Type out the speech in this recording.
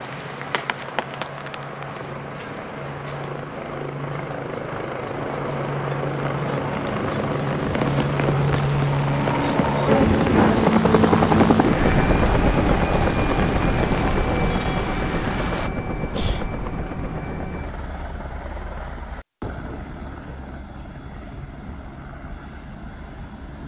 (no speech)